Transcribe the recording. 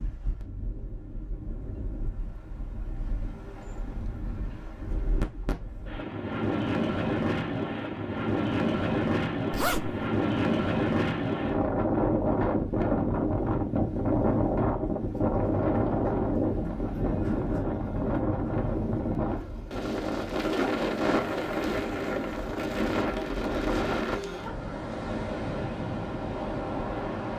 (no speech)